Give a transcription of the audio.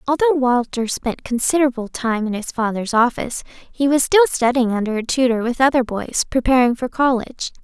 Although Walter spent considerable time in his father's office, he was still studying under a tutor with other boys, preparing for college.